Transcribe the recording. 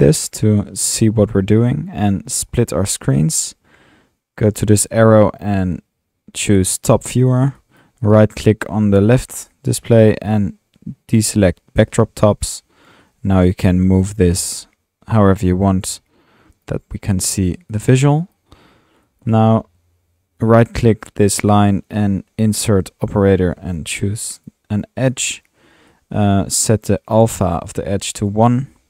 this to see what we're doing and split our screens. Go to this arrow and choose top viewer. Right click on the left display and deselect backdrop tops. Now you can move this however you want that we can see the visual. Now right click this line and insert operator and choose an edge. Set the alpha of the edge to 1